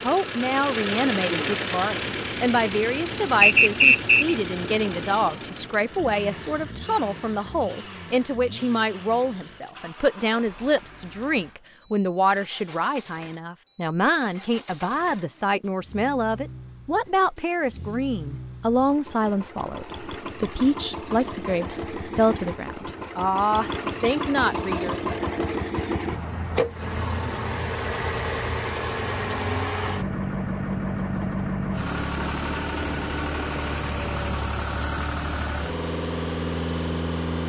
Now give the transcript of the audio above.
Hope now reanimated with bark, and by various devices he succeeded in getting the dog to scrape away a sort of tunnel from the hole into which he might roll himself and put down his lips to drink when the water should rise high enough. Now mine can't abide the sight nor smell of it. What about Paris Green? A long silence followed. The peach, like the grapes, fell to the ground. Ah, think not, reader.